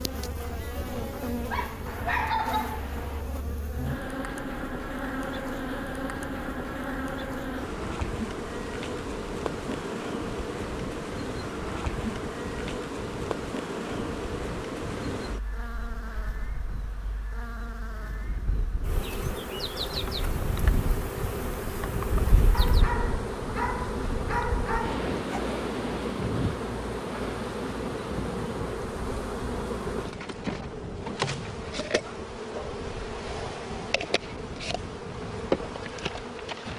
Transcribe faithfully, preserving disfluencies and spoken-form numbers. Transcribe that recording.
(no speech)